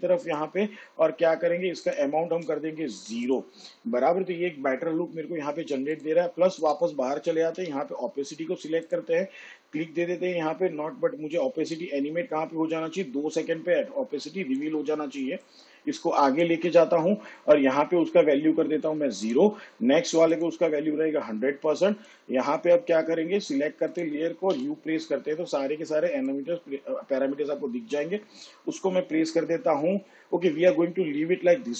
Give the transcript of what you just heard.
तरफ यहाँ पे, और क्या करेंगे इसका अमाउंट हम कर देंगे 0 बराबर। तो ये एक बैटर लूप मेरे को यहाँ पे जनरेट दे रहा है। प्लस वापस बाहर चले आते हैं, यहाँ पे ऑपेसिटी को सिलेक्ट करते हैं, क्लिक दे देते हैं यहाँ पे नॉट, बट मुझे ऑपेसिटी एनिमेट कहाँ पे हो जाना चाहिए, 2 सेकंड पे ऑपेसिटी रिवील हो जाना चाहिए। इसको आगे लेके जाता हूं और यहाँ पे उसका वैल्यू कर देता हूं मैं 0। नेक्स्ट वाले को उसका वैल्यू रहेगा 100%। यहाँ पे अब क्या करेंगे, सिलेक्ट करते लेयर को, यू प्रेस करते हैं तो सारे के सारे पैरामीटर्स आपको दिख जाएंगे। उसको मैं प्रेस कर देता हूं। Okay, we are going to leave it like this